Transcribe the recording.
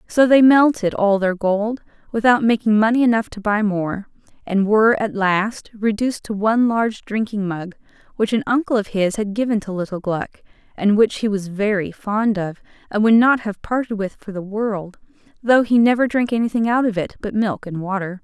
So they melted all their gold without making money enough to buy more, and were at last reduced to one large drinking mug, which an uncle of his had given to little Gluck, and which he was very fond of, and would not have parted with for the world, though he never drank anything out of it but milk and water.